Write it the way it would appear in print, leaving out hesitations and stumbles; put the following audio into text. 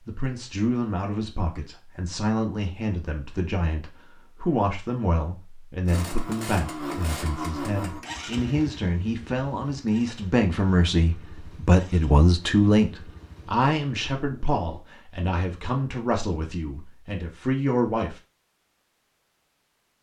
The Prince drew them out of his pocket and silently handed them to the giant, who washed them well, and then put them back in the Prince's head. In his turn he fell on his knees to beg for mercy, but it was too late. "I am Shepherd Paul, and I have come to wrestle with you, and to free your wife."